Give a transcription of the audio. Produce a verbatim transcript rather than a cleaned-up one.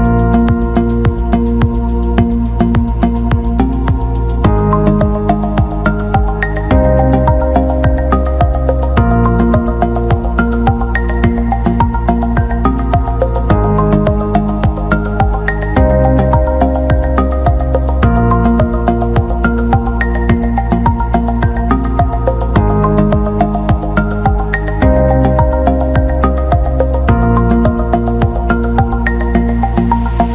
(no speech)